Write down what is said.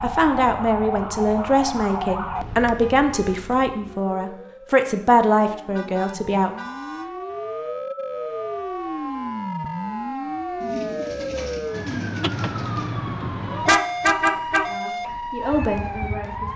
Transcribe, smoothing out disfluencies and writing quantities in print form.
I found out Mary went to learn dressmaking, and I began to be frightened for her, for it's a bad life for a girl to be out. You open.